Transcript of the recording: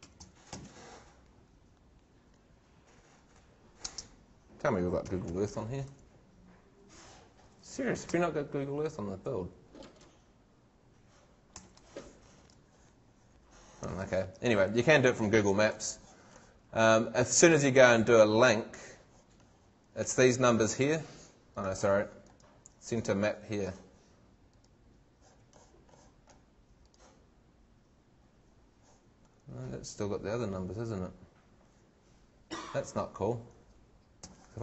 Tell me we've got Google Earth on here. Serious, have we not got Google Earth on the build? Oh, okay, anyway, you can do it from Google Maps. As soon as you go and do a link, it's these numbers here. Oh no, sorry. Center map here. Oh, that's still got the other numbers, isn't it? That's not cool.